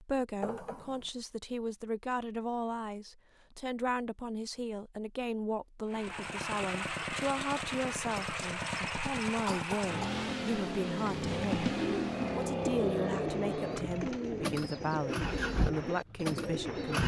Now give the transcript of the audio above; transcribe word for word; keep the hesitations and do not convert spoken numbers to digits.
Burgo, conscious that he was the regarded of all eyes, turned round upon his heel and again walked the length of the salon. You are hard to yourself, and upon my word, you have been hard to him. What a deal you will have to make up to him, begins a ballad, and the Black King's bishop